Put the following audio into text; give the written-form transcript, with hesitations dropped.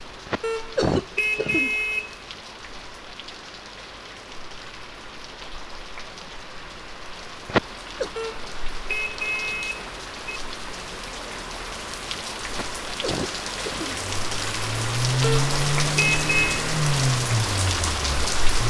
(no speech)